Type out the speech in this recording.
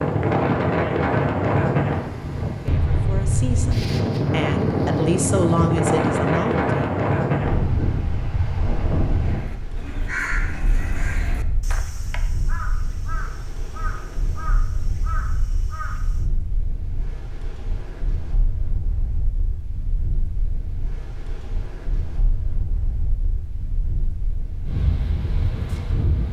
For a season, and at least so long as it is a novelty.